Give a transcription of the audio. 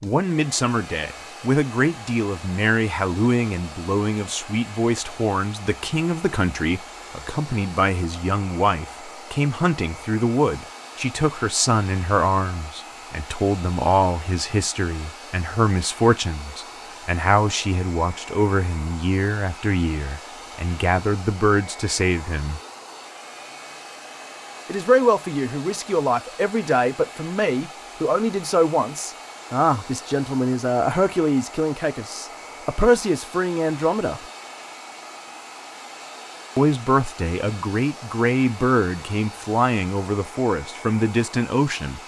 One midsummer day, with a great deal of merry hallooing and blowing of sweet-voiced horns, the king of the country, accompanied by his young wife, came hunting through the wood. She took her son in her arms, and told them all his history and her misfortunes, and how she had watched over him year after year, and gathered the birds to save him. It is very well for you who risk your life every day, but for me, who only did so once, this gentleman is a Hercules killing Cacus, a Perseus freeing Andromeda. On his birthday, a great grey bird came flying over the forest from the distant ocean.